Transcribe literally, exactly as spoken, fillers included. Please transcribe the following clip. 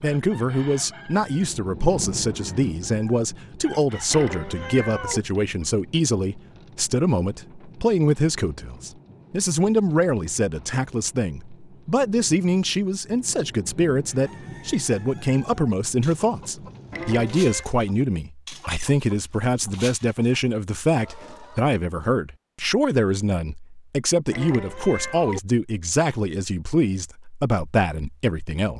Vancouver, who was not used to repulses such as these and was too old a soldier to give up a situation so easily, stood a moment, playing with his coattails. Missus Wyndham rarely said a tactless thing, but this evening she was in such good spirits that she said what came uppermost in her thoughts. The idea is quite new to me. I think it is perhaps the best definition of the fact that I have ever heard. Sure, there is none, except that you would of course always do exactly as you pleased about that and everything else.